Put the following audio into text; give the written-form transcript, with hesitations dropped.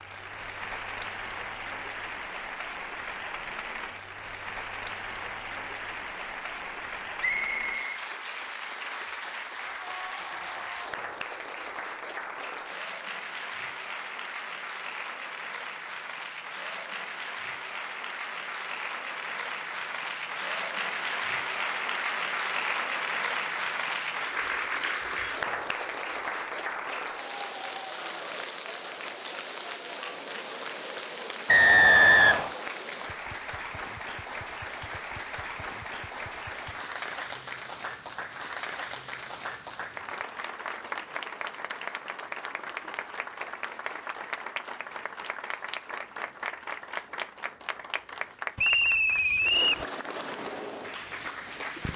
(no speech)